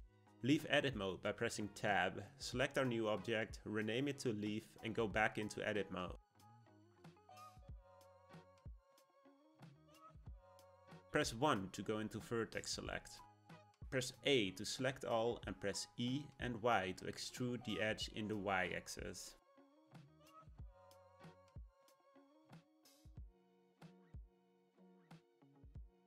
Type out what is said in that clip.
Leave edit mode by pressing Tab, select our new object, rename it to Leaf and go back into edit mode. Press 1 to go into vertex select. Press A to select all and press E and Y to extrude the edge in the Y axis.